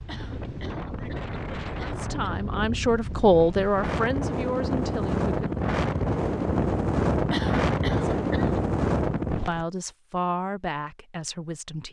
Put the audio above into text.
This time I'm short of coal. There are friends of yours in Tilly who could... filed as far back as her wisdom teeth.